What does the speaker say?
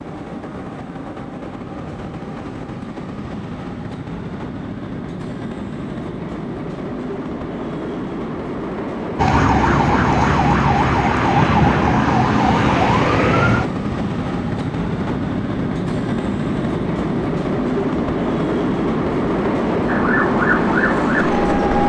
(no speech)